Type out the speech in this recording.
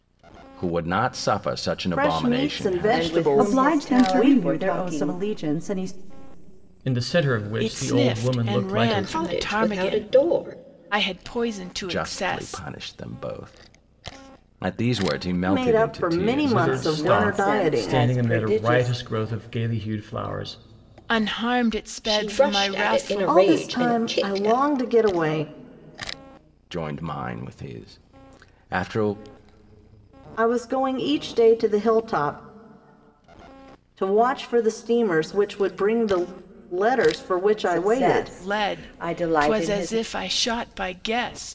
who would not suffer such an abomination. Fresh meats and vegetables. Oblige them to renew their oaths of allegiance, and he... In the center of which the old woman looked like a without a door. I had poisoned to excess. Justly punished them both. At these words, he melted into tears. Made up for many months of winter dieting. Standing amid a riotous growth of gaily hued flowers. Unharmed it sped from my wrathful. All this time, I longed to get away. Joined mine with his. After all, I was going each day to the hilltop to watch for the steamers which would bring the letters for which I waited. I delighted. 'Twas as if I shot by guess.